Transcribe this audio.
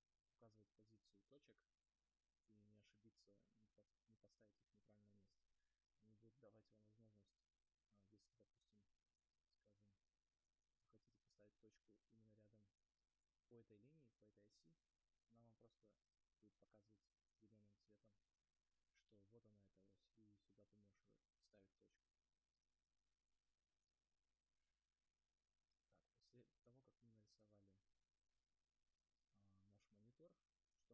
указывать позицию точек и не ошибиться, не поставить их в неправильное место. Они будут давать вам возможность, если, допустим, скажем, вы хотите поставить точку именно рядом по этой линии, по этой оси, она вам просто будет показывать зеленым цветом, что вот она эта ось, и сюда ты можешь ставить точку. Так, после того, как мы нарисовали наш монитор, что